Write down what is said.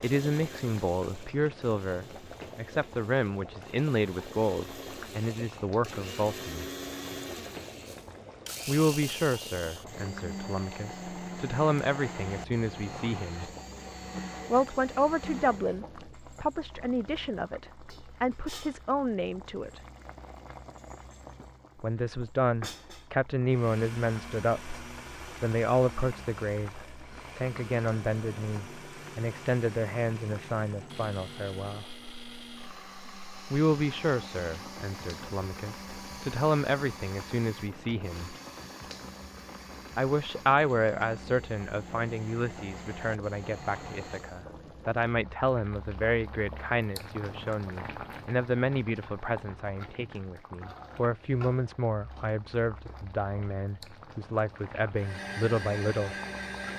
It is a mixing bowl of pure silver, except the rim, which is inlaid with gold, and it is the work of Vulcan. We will be sure, sir, answered Telemachus, to tell him everything as soon as we see him. Welt went over to Dublin, published an edition of it, and put his own name to it. When this was done, Captain Nemo and his men stood up. Then they all approached the grave, sank again on bended knee, and extended their hands in a sign of final farewell. We will be sure, sir, answered Telemachus, to tell him everything as soon as we see him. I wish I were as certain of finding Ulysses returned when I get back to Ithaca, that I might tell him of the very great kindness you have shown me, and of the many beautiful presents I am taking with me. For a few moments more I observed the dying man, whose life was ebbing little by little,